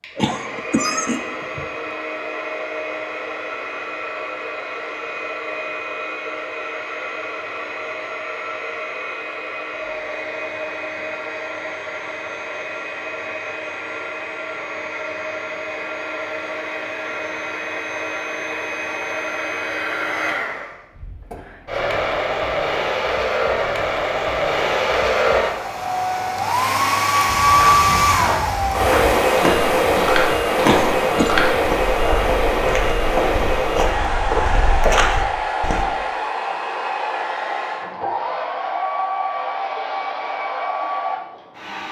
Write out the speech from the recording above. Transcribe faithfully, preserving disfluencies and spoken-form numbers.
(no speech)